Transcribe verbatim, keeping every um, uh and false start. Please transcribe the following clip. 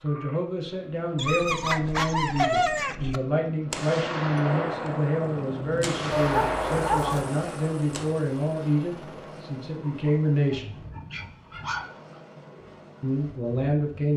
So Jehovah sent down hail upon the land of Egypt, and the lightning flashing in the midst of the hail was very severe, such as had not been before in all Egypt, since it became a nation. The land of Canaan.